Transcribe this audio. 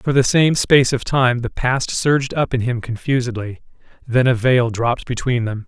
For the same space of time the past surged up in him confusedly, then a veil dropped between them.